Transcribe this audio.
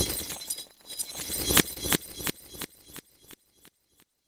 (no speech)